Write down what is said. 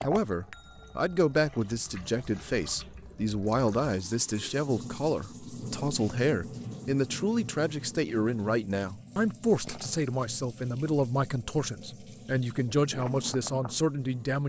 However, I'd go back with this dejected face, these wild eyes, this disheveled collar, tousled hair, in the truly tragic state you're in right now. I'm forced to say to myself in the middle of my contortions, and you can judge how much this uncertainty damages